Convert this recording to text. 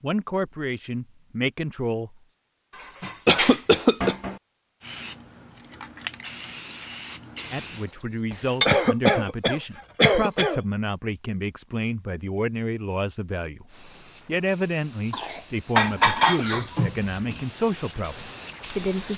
One corporation may control at which would result under competition. The profits of monopoly can be explained by the ordinary laws of value. Yet evidently they form a peculiar economic and social problem.